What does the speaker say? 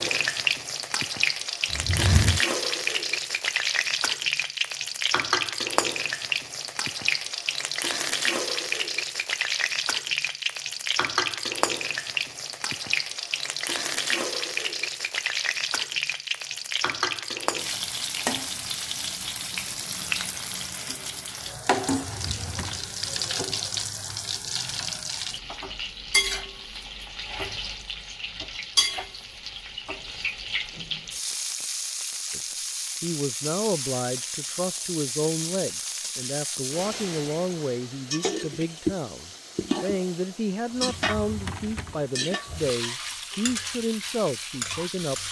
He was now obliged to trust to his own legs, and after walking a long way he reached a big town, saying that if he had not found the thief by the next day, he should himself be taken up